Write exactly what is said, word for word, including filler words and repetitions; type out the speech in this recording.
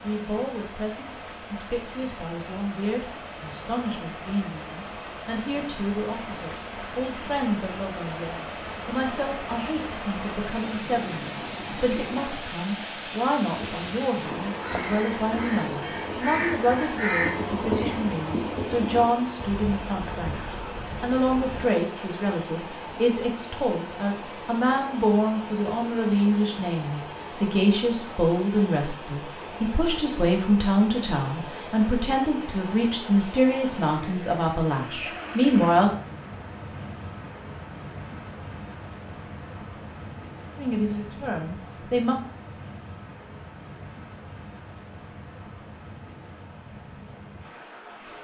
Paul was present, conspicuous by his long beard and astonishment to be in mind, and here too were officers, old friends of love and war. For myself, I hate to think of the company severing, but if it must come, why not by your hands as well as by another? Among the rugged heroes of the British Marine, Sir John stood in the front rank, and along with Drake, his relative, is extolled as a man born for the honour of the English name. Sagacious, bold, and restless, he pushed his way from town to town, and pretended to have reached the mysterious mountains of Appalachia. Meanwhile, of his return, they must